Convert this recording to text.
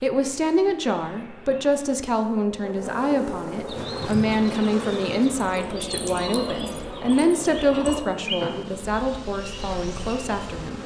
It was standing ajar, but just as Calhoun turned his eye upon it, a man coming from the inside pushed it wide open, and then stepped over the threshold with the saddled horse following close after him.